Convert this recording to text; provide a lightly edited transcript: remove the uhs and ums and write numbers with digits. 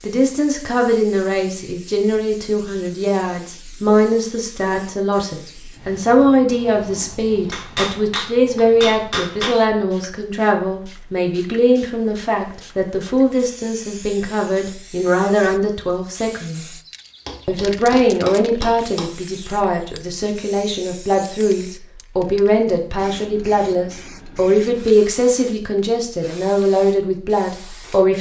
The distance covered in the race is generally 200 yards, minus the starts allotted, and some idea of the speed at which these very active little animals can travel may be gleaned from the fact that the full distance has been covered in rather under 12 seconds. If the brain or any part of it be deprived of the circulation of blood through it, or be rendered partially bloodless, or if it be excessively congested and overloaded with blood, or if